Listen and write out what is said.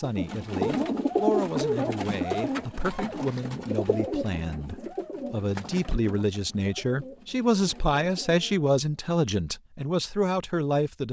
sunny Italy, Laura was in every way a perfect woman nobly planned. Of a deeply religious nature, she was as pious as she was intelligent, and was throughout her life the